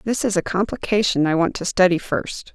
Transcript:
This is a complication I want to study first.